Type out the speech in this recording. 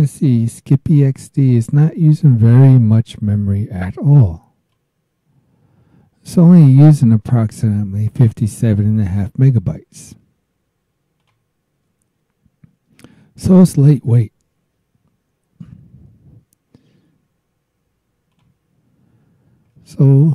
Let's see, SkippyXD is not using very much memory at all. It's only using approximately 57.5 megabytes. So it's lightweight. So